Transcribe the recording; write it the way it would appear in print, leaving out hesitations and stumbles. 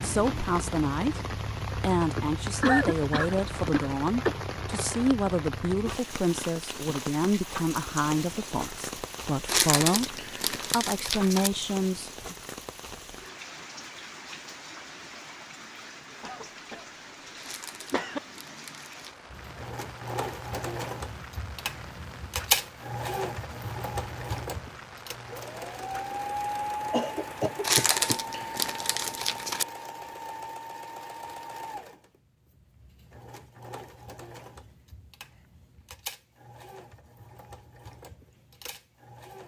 So passed the night, and anxiously they awaited for the dawn to see whether the beautiful princess would again become a hind of the forest. What followed of explanations,